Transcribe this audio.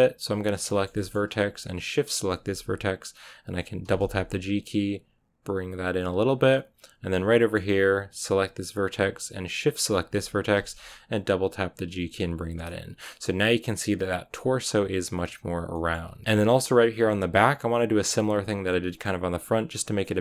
So I'm going to select this vertex and shift select this vertex, and I can double tap the G key, bring that in a little bit, and then right over here, select this vertex and shift select this vertex and double tap the G key and bring that in. So now you can see that that torso is much more round. And then also right here on the back, I want to do a similar thing that I did kind of on the front, just to make it